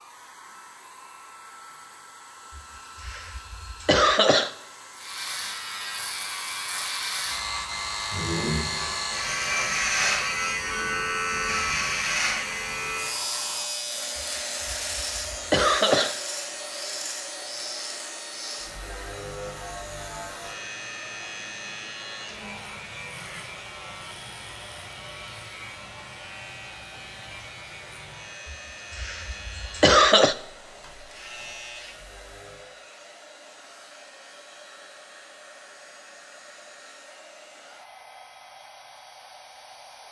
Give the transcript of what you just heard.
(no speech)